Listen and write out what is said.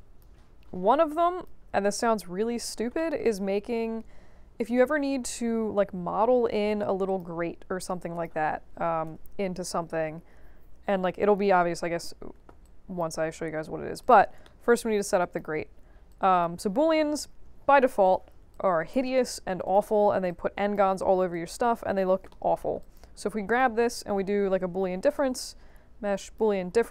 One of them, and this sounds really stupid, is making, if you ever need to like model in a little grate or something like that into something, and like it'll be obvious, I guess, once I show you guys what it is. But first we need to set up the grate. So booleans, by default, are hideous and awful, and they put n-gons all over your stuff, and they look awful. So if we grab this and we do like a boolean difference, mesh boolean difference,